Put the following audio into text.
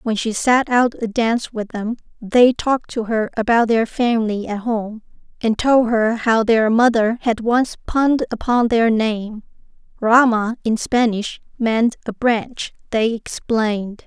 When she sat out a dance with them, they talked to her about their family at home, and told her how their mother had once punned upon their name. Rama, in Spanish, meant a branch, they explained.